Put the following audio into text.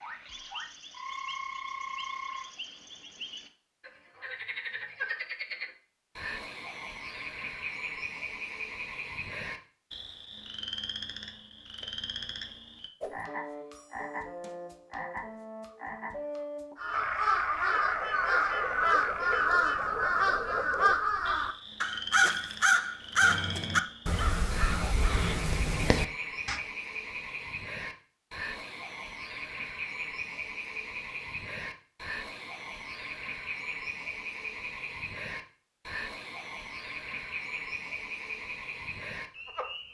(no speech)